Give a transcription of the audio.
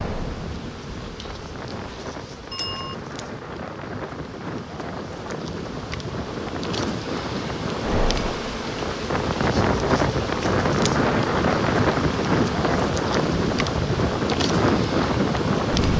(no speech)